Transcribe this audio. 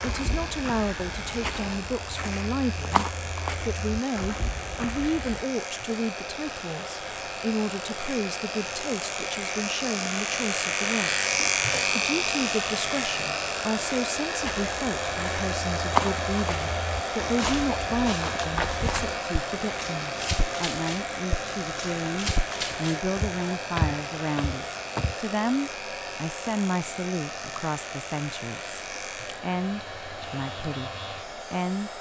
It is not allowable to take down the books from the library, but we may, and we even ought to read the titles, in order to praise the good taste which has been shown in the choice of the work. The duties of discretion are so sensibly felt by persons of good breeding, that they do not violate them except through forgetfulness. At night we keep a clearing, and we build a ring of fires around it. To them I send my salute across the centuries. End my pity. End